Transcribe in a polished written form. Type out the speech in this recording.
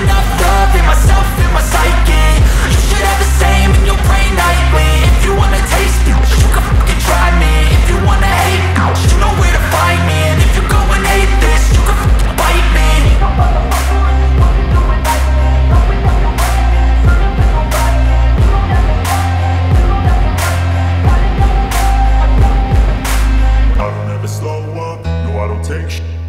Love in myself, in my psyche. You should have the same in your brain nightly. If you wanna taste me, you can fucking try me. If you wanna hate, you know where to find me. And if you go and hate this, you can fucking bite me. I don't ever slow up, no I don't take shit.